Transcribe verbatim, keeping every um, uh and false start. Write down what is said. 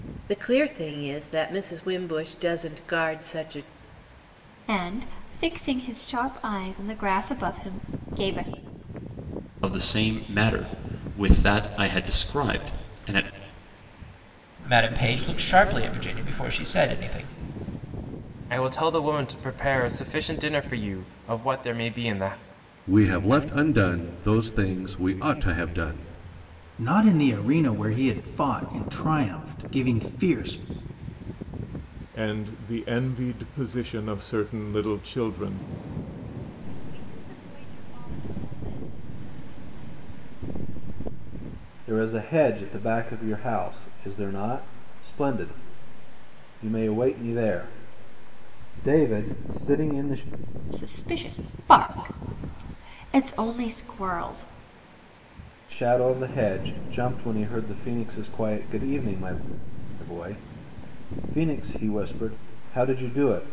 The clear thing is that Missus Wimbush doesn't guard such a—" and, fixing his sharp eyes on the grass above him, gave a of the same matter with that I had described, and it... Madam Page looked sharply at Virginia before she said anything. "I will tell the woman to prepare a sufficient dinner for you of what there may be in that. We have left undone those things we ought to have done." Not in the arena where he had fought and triumphed, giving fierce and the envied position of certain little children. There is a hedge at the back of your house, is there not? Splendid. You may await me there. David, sitting in the sh suspicious bark. It's only squirrels. Shadow of the hedge jumped when he heard the Phoenix's quiet "Good evening, my boy." "Phoenix," he whispered, "how did you do it?